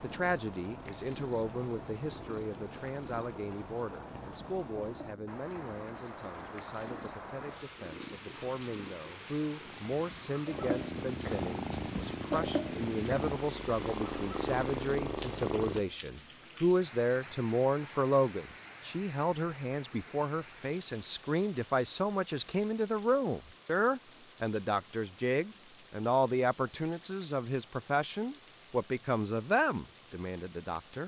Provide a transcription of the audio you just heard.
The tragedy is interwoven with the history of the Trans-Allegheny border, and schoolboys have in many lands and tongues recited the pathetic defense of the poor Mingo, who, more sinned against than sinning, was crushed in the inevitable struggle between savagery and civilization. Who was there to mourn for Logan? She held her hands before her face and screamed if I so much as came into the room. Sir, and the doctor's jig, and all the appurtenances of his profession? What becomes of them? Demanded the doctor.